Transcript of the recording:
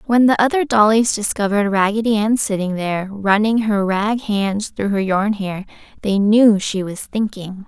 When the other dollies discovered Raggedy Ann sitting there, running her rag hands through her yarn hair, they knew she was thinking.